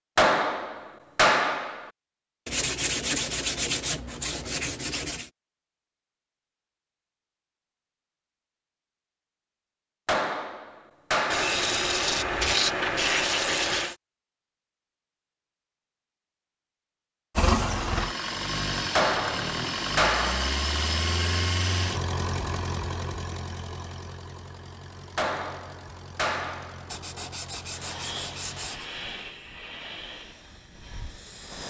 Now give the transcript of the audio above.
(no speech)